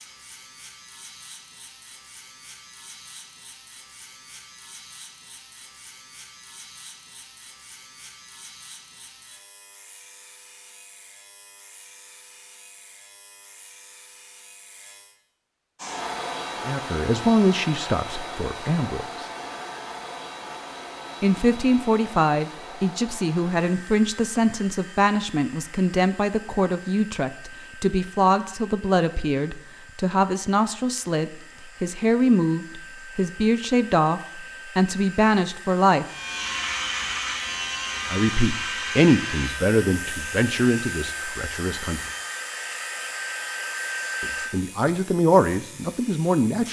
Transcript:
As long as she stops for Ambrose. In 1545, a gypsy who had infringed the sentence of banishment was condemned by the court of Utrecht to be flogged till the blood appeared, to have his nostrils slit, his hair removed, his beard shaved off, and to be banished for life. I repeat, anything's better than to venture into this treacherous country. In the eyes of the Maoris, nothing is more natural